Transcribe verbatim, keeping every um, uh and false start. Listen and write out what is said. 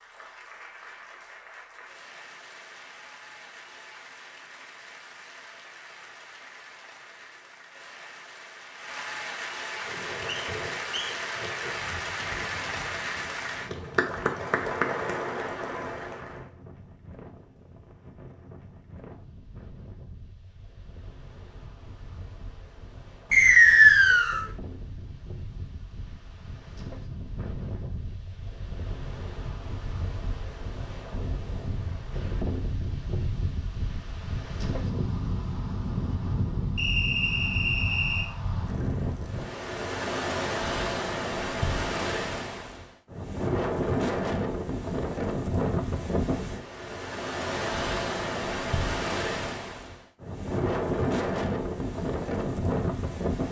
(no speech)